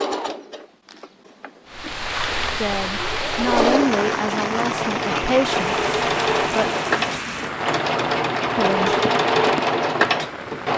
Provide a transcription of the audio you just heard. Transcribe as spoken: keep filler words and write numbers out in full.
not only as a lesson of patience but